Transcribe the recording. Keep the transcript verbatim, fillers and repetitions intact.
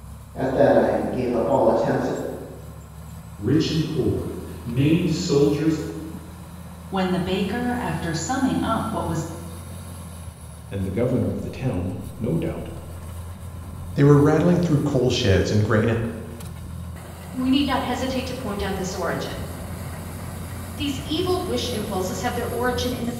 At that I gave up all attempt at rich and poor, named soldiers. When the baker, after summing up what was... And the governor of the town, no doubt. They were rattling through coal sheds and grain. We need not hesitate to point out this origin. These evil wish impulses have their origin in the